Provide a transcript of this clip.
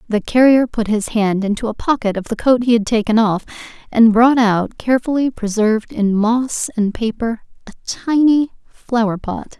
The carrier put his hand into a pocket of the coat he had taken off and brought out, carefully preserved in moss and paper, a tiny flower pot.